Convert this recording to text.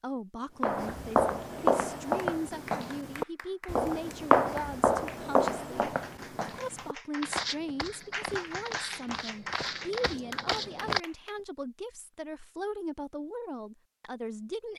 Oh, Bakla, they said, he strains after beauty, he peoples nature with gods too consciously. This Buckling strains because he wants something, beauty and all the other intangible gifts that are floating about the world. Others didn't